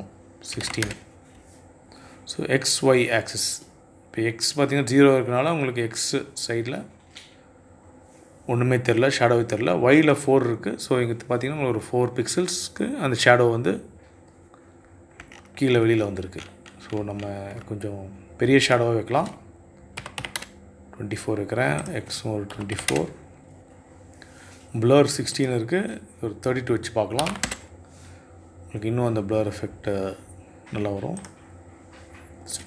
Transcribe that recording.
16. So xy axis இப்போ x பார்த்தீங்கன்னா 0 இருக்கனால உங்களுக்கு x சைடில் ஒன்றுமே தெரில, ஷேடோவே தெரில. yல 4 இருக்குது. ஸோ இங்கே பார்த்தீங்கன்னா உங்களுக்கு ஒரு 4 பிக்சல்ஸ்க்கு அந்த ஷேடோ வந்து கீழே வெளியில் வந்திருக்கு. ஸோ நம்ம கொஞ்சம் பெரிய ஷேடோவாக வைக்கலாம். 24 வைக்கிறேன், எக்ஸும் ஒரு 24, blur 16 இருக்குது, ஒரு 32 வச்சு பார்க்கலாம். உங்களுக்கு இன்னும் அந்த blur எஃபெக்ட் நல்லா வரும்.